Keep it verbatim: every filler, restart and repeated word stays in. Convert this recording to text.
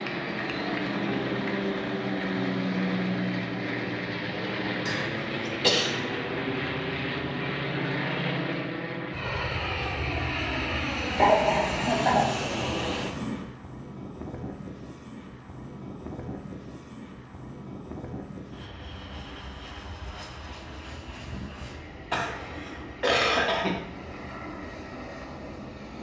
(no speech)